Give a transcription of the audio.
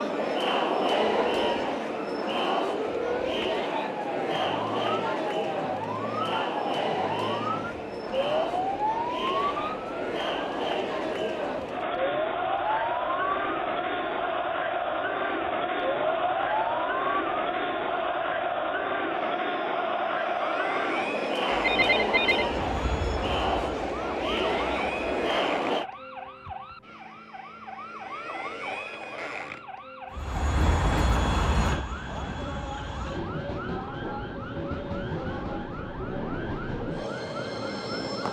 (no speech)